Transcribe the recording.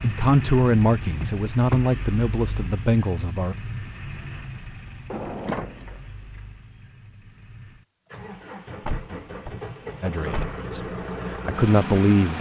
In contour and markings, it was not unlike the noblest of the Bengals of our... I could not believe